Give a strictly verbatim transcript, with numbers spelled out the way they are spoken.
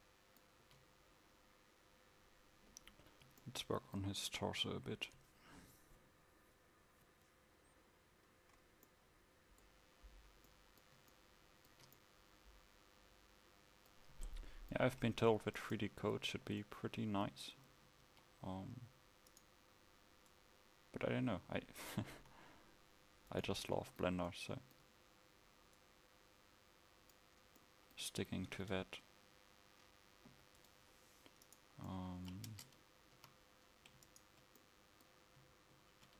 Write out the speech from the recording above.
Let's work on his torso a bit. Yeah, I've been told that three D code should be pretty nice. Um, but I don't know. I I just love Blender, so sticking to that. Um,